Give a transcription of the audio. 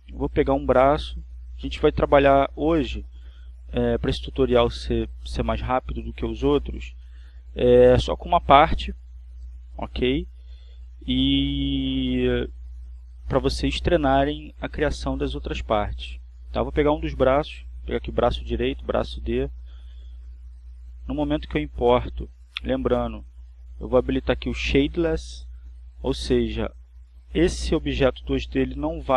vou pegar um braço. A gente vai trabalhar hoje, para esse tutorial ser mais rápido do que os outros, só com uma parte, ok? E para vocês treinarem a criação das outras partes. Tá? Vou pegar um dos braços, vou pegar aqui o braço direito, braço D. No momento que eu importo, lembrando, eu vou habilitar aqui o Shadeless, ou seja, esse objeto 2D ele não vai